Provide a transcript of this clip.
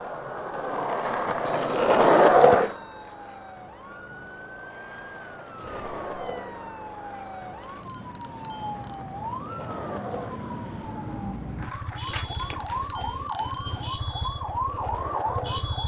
(no speech)